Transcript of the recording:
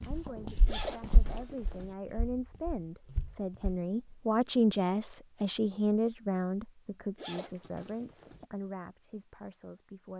I'm going to keep track of everything I earn and spend, said Henry, watching Jess as she handed round the cookies with reverence, unwrapped his parcels before